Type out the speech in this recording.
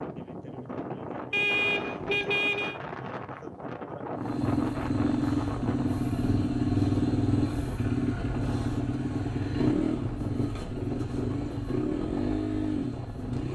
(no speech)